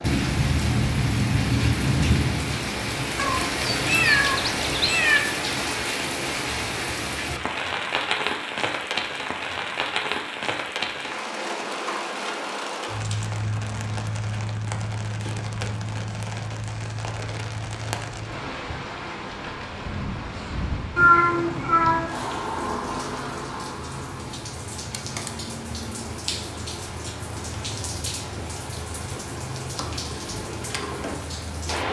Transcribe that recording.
(no speech)